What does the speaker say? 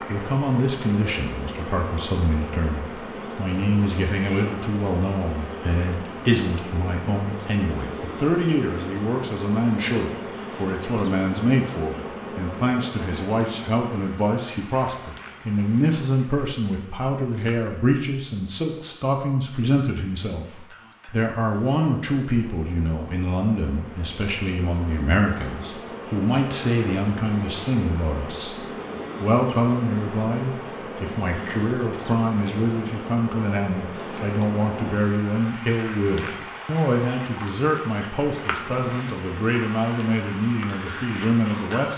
"You'll come on this condition," Mr. Harper suddenly returned. "My name is getting a little too well known, and it isn't my own anyway. For 30 years he works as a man should, for it's what a man's made for, and thanks to his wife's help and advice he prospered. A magnificent person with powdered hair, breeches, and silk stockings presented himself. There are 1 or 2 people, you know, in London, especially among the Americans, who might say the unkindest thing about us. Well, Cullen," he replied, "if my career of crime is really to come to an end, I don't want to bear you any ill will. No, I've had to desert my post as president of the great amalgamated meeting of the free women of the West,